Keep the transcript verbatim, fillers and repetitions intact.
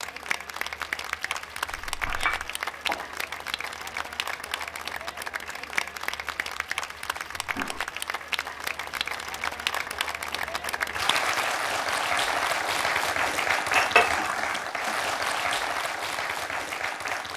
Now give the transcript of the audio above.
(no speech)